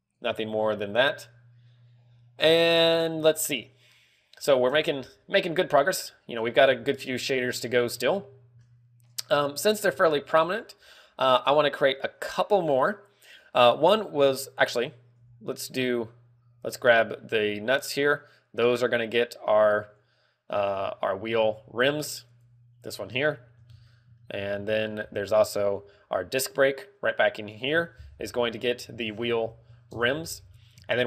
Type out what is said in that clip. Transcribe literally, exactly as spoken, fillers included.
Nothing more than that. And let's see. So we're making making good progress. You know, we've got a good few shaders to go still. Um, since they're fairly prominent, uh, I want to create a couple more. Uh, one was actually, let's do, let's grab the nuts here. Those are going to get our uh, our wheel rims. This one here, and then there's also our disc brake right back in here is going to get the wheel rims.